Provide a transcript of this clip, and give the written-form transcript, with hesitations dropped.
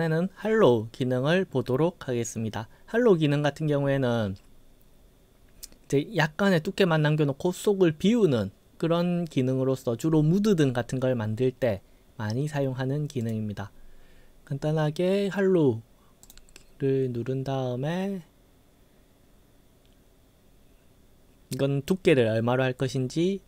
는 할로우 기능을 보도록 하겠습니다. 할로우 기능 같은 경우에는 이제 약간의 두께만 남겨놓고 속을 비우는 그런 기능으로서 주로 무드 등 같은 걸 만들 때 많이 사용하는 기능입니다. 간단하게 할로우를 누른 다음에 이건 두께를 얼마로 할 것인지